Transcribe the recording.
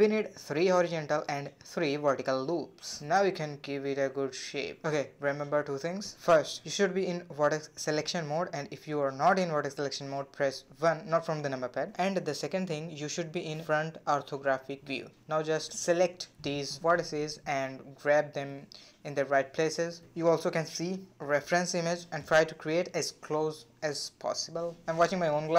We need 3 horizontal and 3 vertical loops. Now we can give it a good shape. Okay, remember 2 things. First, you should be in vertex selection mode, and if you are not in vertex selection mode, press 1, not from the number pad. And the second thing, you should be in front orthographic view. Now just select these vertices and grab them in the right places. You also can see a reference image and try to create as close as possible. I'm watching my own